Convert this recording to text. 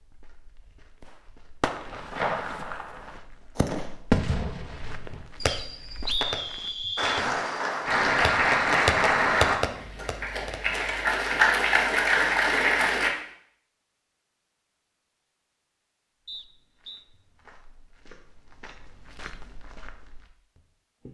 (no speech)